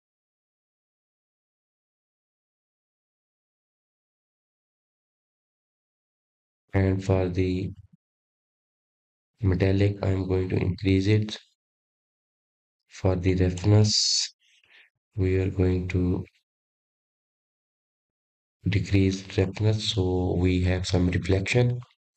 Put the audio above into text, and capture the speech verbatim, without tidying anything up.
And for the metallic, I'm going to increase it. For the roughness, we are going to decrease roughness so we have some reflection.